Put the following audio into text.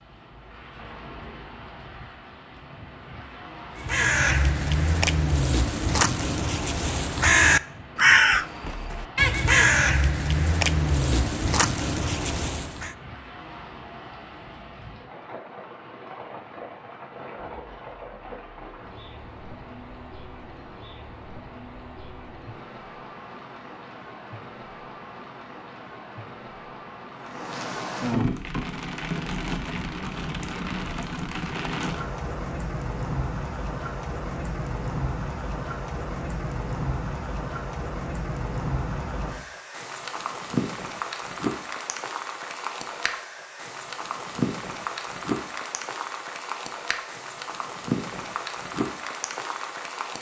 (no speech)